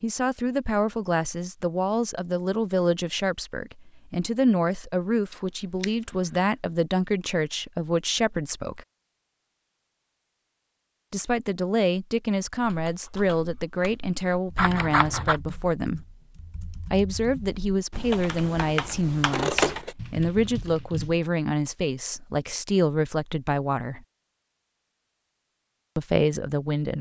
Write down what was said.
He saw through the powerful glasses the walls of the little village of Sharpsburg, and to the north a roof which he believed was that of the Dunkard church of which Shepard spoke. Despite the delay, Dick and his comrades thrilled at the great and terrible panorama spread before them. I observed that he was paler than when I had seen him last, and the rigid look was wavering on his face, like steel reflected by water. A phase of the wind and